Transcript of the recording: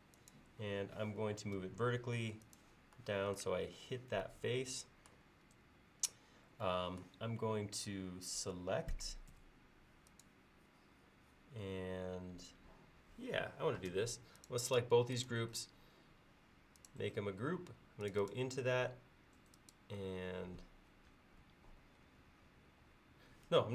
and I'm going to move it vertically down so I hit that face. I'm going to select, and yeah, I want to do this. Let's select both these groups, make them a group. I'm going to go into that, and no,